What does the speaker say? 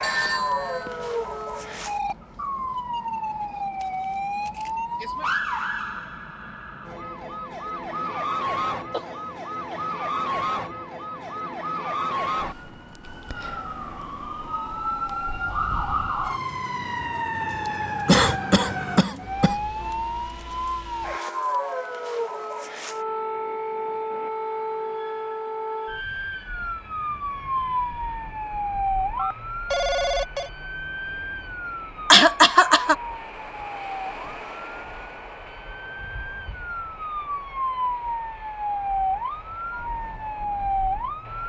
(no speech)